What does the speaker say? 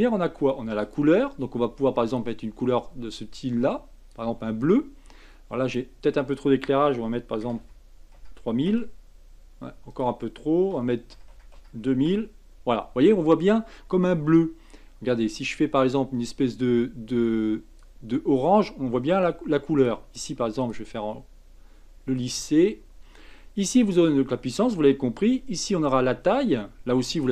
On a quoi? On a la couleur, donc on va pouvoir par exemple mettre une couleur de ce style-là, par exemple un bleu. Alors là j'ai peut-être un peu trop d'éclairage, on va mettre par exemple 3000, ouais, encore un peu trop, on va mettre 2000, voilà. Vous voyez, on voit bien comme un bleu. Regardez, si je fais par exemple une espèce de orange, on voit bien la couleur. Ici par exemple, je vais faire le lisser. Ici vous aurez donc la puissance, vous l'avez compris. Ici on aura la taille, là aussi vous